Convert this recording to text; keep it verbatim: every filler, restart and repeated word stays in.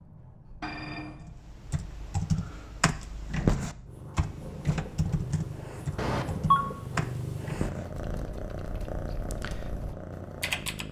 (no speech)